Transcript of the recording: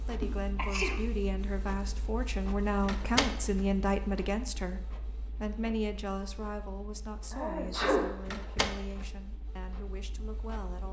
Lady Glencore's beauty and her vast fortune were now counts in the indictment against her, and many a jealous rival was not sorry at this hour of humiliation, and who wished to look well at all